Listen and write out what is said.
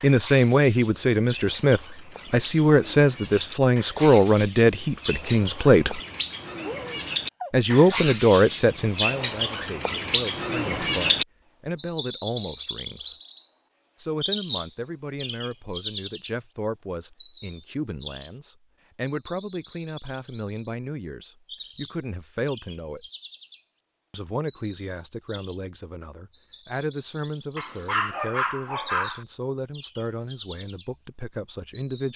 In the same way he would say to Mr. Smith, "I see where it says that this flying squirrel run a dead heat for the king's plate." As you open the door it sets in violent agitation, coiled springs fly, and a bell that almost rings. So within a month everybody in Mariposa knew that Jeff Thorpe was in Cuban lands, and would probably clean up $500,000 by New Year's. You couldn't have failed to know it. Of one ecclesiastic round the legs of another, added the sermons of a third and the character of a fourth, and so let him start on his way in the book to pick up such individual